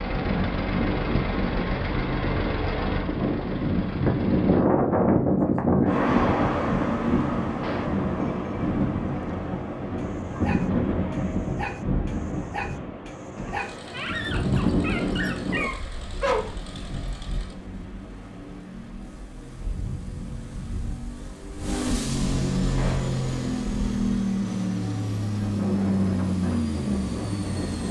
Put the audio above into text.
(no speech)